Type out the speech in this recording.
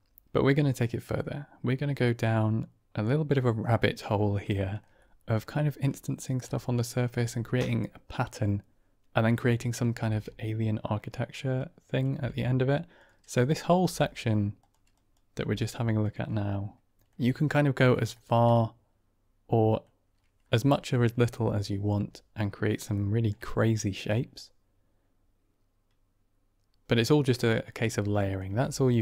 But we're going to take it further. We're going to go down a little bit of a rabbit hole here of kind of instancing stuff on the surface and creating a pattern and then creating some kind of alien architecture thing at the end of it. So this whole section that we're just having a look at now, you can kind of go as far or as much or as little as you want and create some really crazy shapes. But it's all just a case of layering. That's all you